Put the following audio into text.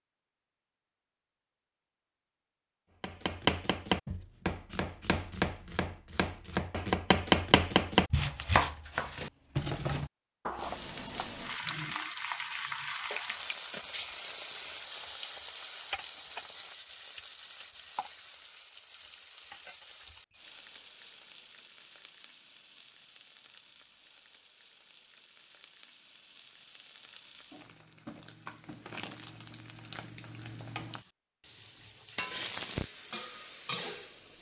(no speech)